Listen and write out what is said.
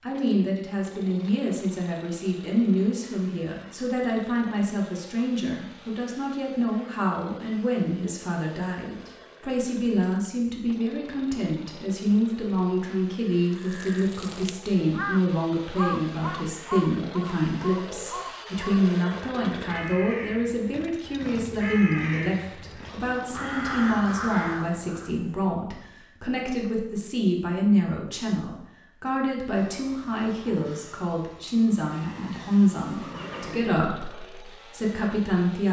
I mean that it has been a year since I have received any news from here, so that I find myself a stranger, who does not yet know how and when his father died." Fray Sibyla seemed to be very content as he moved along tranquilly with the look of disdain no longer playing about his thin, refined lips. Between Monato and Cado there is a very curious lavine on the left, about 17 miles long by 16 broad, connected with the sea by a narrow channel, guarded by 2 high hills called Chinzan and Honzan. "To get up," said Capitan Tiago.